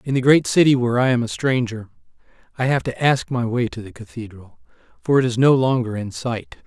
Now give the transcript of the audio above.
In the great city where I am a stranger, I have to ask my way to the cathedral, for it is no longer in sight.